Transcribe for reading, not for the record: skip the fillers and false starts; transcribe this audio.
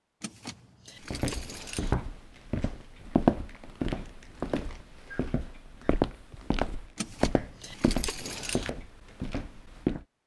(no speech)